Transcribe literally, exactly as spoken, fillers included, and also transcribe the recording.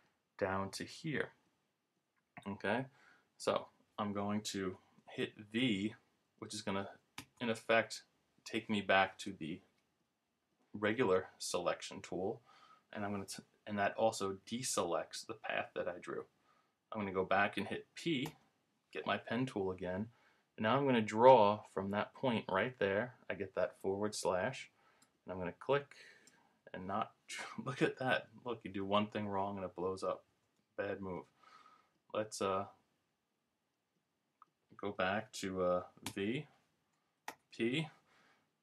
down to here. Okay, so I'm going to hit V, which is going to, in effect, take me back to the regular selection tool, and I'm going to, and that also deselects the path that I drew. I'm going to go back and hit P, get my pen tool again, and now I'm going to draw from that point right there. I get that forward slash, and I'm going to click and not, look at that. Look, you do one thing wrong and it blows up. Bad move. Let's uh, go back to uh, V, P,